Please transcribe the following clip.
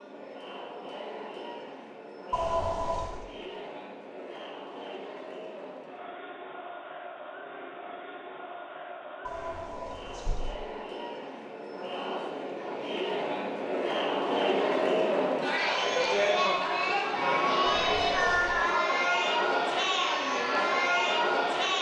(no speech)